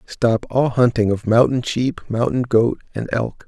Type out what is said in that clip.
Stop all hunting of mountain sheep, mountain goat, and elk.